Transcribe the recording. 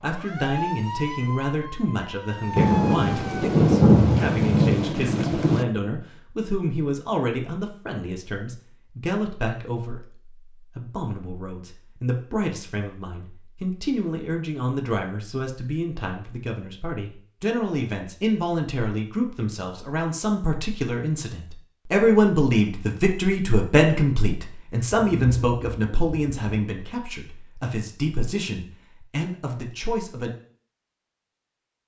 After dining and taking rather too much of the Hungarian wine to forgiveness, having exchanged kisses with the landowner, with whom he was already on the friendliest terms, galloped back over abominable roads, in the brightest frame of mind, continually urging on the driver so as to be in time for the Governor's party. General events involuntarily grouped themselves around some particular incident. Everyone believed the victory to have been complete, and some even spoke of Napoleon's having been captured, of his deposition, and of the choice of a